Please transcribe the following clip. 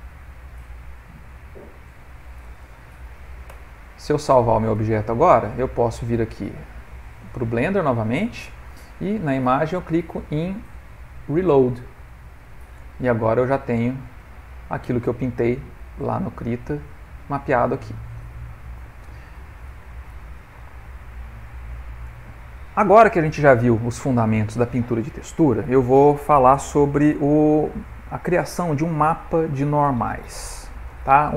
Se eu salvar o meu objeto agora, eu posso vir aqui para o Blender novamente e na imagem eu clico em Reload. E agora eu já tenho aquilo que eu pintei lá no Krita mapeado aqui. Agora que a gente já viu os fundamentos da pintura de textura, eu vou falar sobre a criação de um mapa de normais. Tá?